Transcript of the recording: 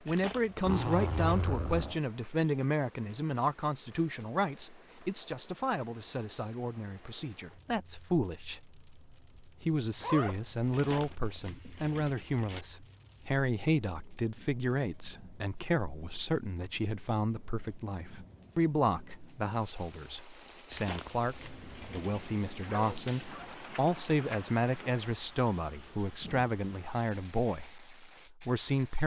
Whenever it comes right down to a question of defending Americanism and our constitutional rights, it's justifiable to set aside ordinary procedure. That's foolish." He was a serious and literal person, and rather humorless. Harry Haydock did figure eights, and Carol was certain that she had found the perfect life. Henry Block, the householders, Sam Clark, the wealthy Mr. Dawson, all save asthmatic Ezra Stowbody, who extravagantly hired a boy, were seen